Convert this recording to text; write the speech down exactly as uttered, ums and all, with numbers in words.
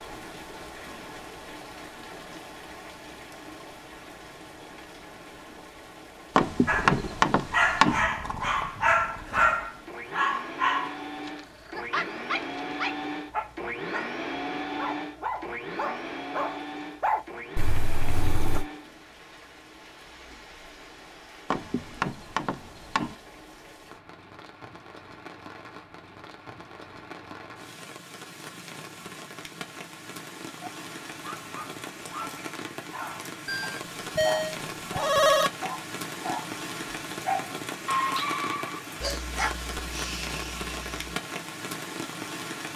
(no speech)